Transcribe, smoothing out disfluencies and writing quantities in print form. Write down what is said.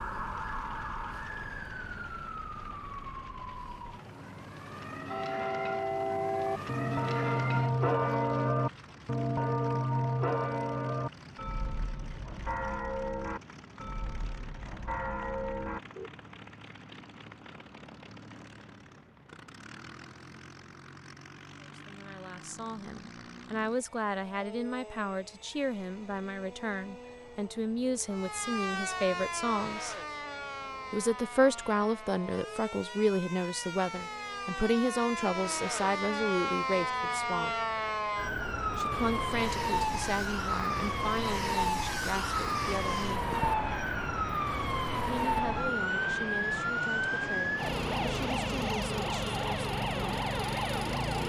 Saw him, and I was glad I had it in my power to cheer him by my return, and to amuse him with singing his favorite songs. It was at the first growl of thunder that Freckles really had noticed the weather, and putting his own troubles aside resolutely, raced for the swamp. She clung frantically to the sagging wire, and finally managed to grasp it with the other hand. Leaning heavily on it, she managed to return to the trail, but she was trembling so that she forced